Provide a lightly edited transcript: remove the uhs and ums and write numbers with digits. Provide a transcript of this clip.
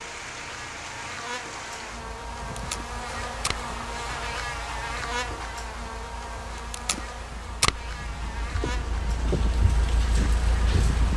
(no speech)